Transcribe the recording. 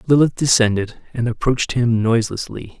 Lilith descended and approached him noiselessly.